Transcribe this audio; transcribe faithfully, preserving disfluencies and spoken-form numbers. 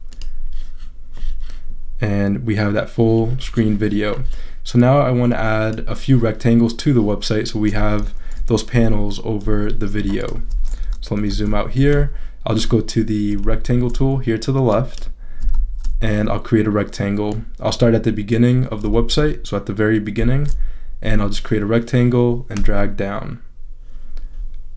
And we have that full screen video. So now I want to add a few rectangles to the website so we have those panels over the video. So let me zoom out here. I'll just go to the rectangle tool here to the left, and I'll create a rectangle. I'll start at the beginning of the website, so at the very beginning, and I'll just create a rectangle and drag down.